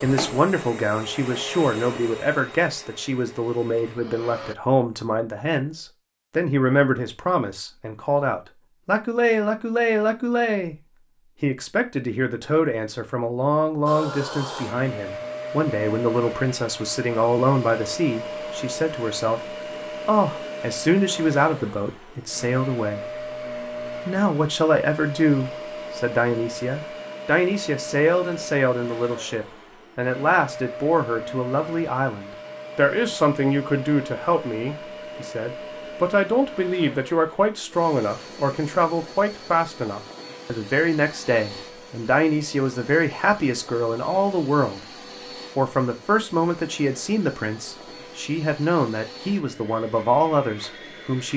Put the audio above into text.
In this wonderful gown she was sure nobody would ever guess that she was the little maid who had been left at home to mind the hens. Then he remembered his promise and called out, "Laculay, laculay, laculay." He expected to hear the toad answer from a long, long distance behind him. One day when the little princess was sitting all alone by the sea, she said to herself, "Oh!" As soon as she was out of the boat, it sailed away. "Now what shall I ever do?" said Dionysia. Dionysia sailed and sailed in the little ship, and at last it bore her to a lovely island. "There is something you could do to help me," he said, "but I don't believe that you are quite strong enough or can travel quite fast enough." The very next day, and Dionysia was the very happiest girl in all the world, for from the first moment that she had seen the prince, she had known that he was the one above all others whom she